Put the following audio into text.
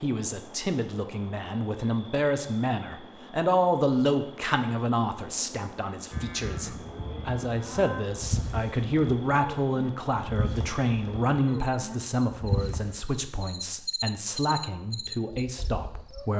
He was a timid-looking man with an embarrassed manner, and all the low cunning of an author stamped on his features. As I said this, I could hear the rattle and clatter of the train running past the semaphores and switch points, and slacking to a stop, where